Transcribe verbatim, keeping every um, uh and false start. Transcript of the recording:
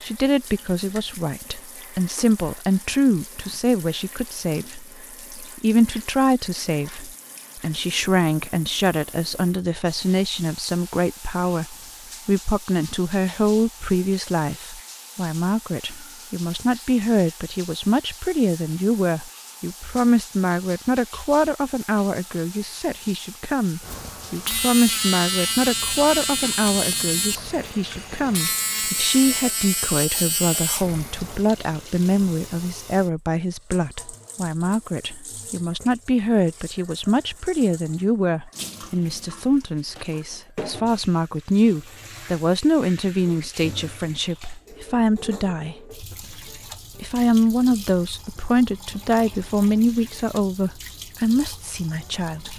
She did it because it was right, and simple and true to save where she could save, even to try to save, and she shrank and shuddered as under the fascination of some great power, repugnant to her whole previous life. "Why, Margaret, you must not be hurt, but he was much prettier than you were. You promised, Margaret, not a quarter of an hour ago you said he should come. You promised, Margaret, not a quarter of an hour ago you said he should come." If she had decoyed her brother home to blot out the memory of his error by his blood. "Why, Margaret, you must not be hurt, but he was much prettier than you were." In Mister Thornton's case, as far as Margaret knew, there was no intervening stage of friendship. "If I am to die, if I am one of those appointed to die before many weeks are over, I must see my child.